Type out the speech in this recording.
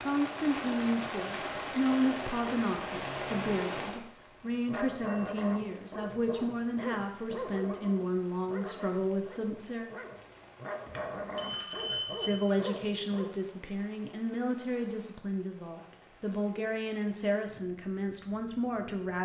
Constantine IV, known as Pogonatus the Bearded, reigned for 17 years, of which more than half were spent in one long struggle with the Saracens. Civil education was disappearing and military discipline dissolved. The Bulgarian and Saracen commenced once more to ravage